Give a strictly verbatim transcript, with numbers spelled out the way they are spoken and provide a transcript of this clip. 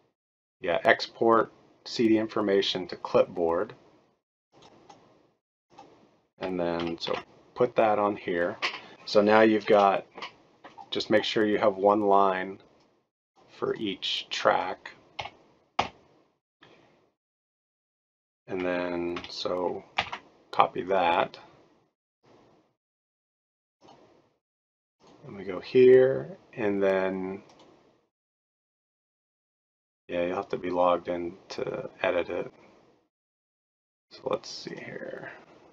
yeah, export C D information to clipboard. And then, so put that on here. So now you've got, just make sure you have one line for each track. And then, so copy that. And we go here, and then, yeah, you'll have to be logged in to edit it. So let's see here.